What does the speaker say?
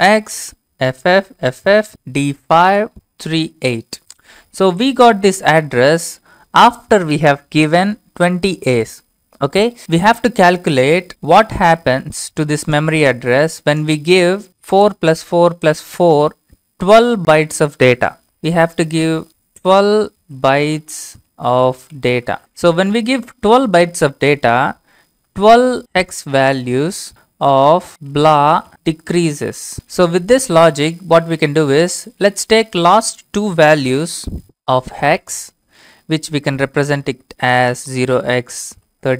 X, FF, FF, D538. So we got this address after we have given 20 A's. Okay, we have to calculate what happens to this memory address when we give 4 plus 4 plus 4, 12 bytes of data. We have to give 12 bytes of data. So when we give 12 bytes of data, 12 hex values of blah decreases. So with this logic, what we can do is, let's take last 2 values of hex, which we can represent it as 0x34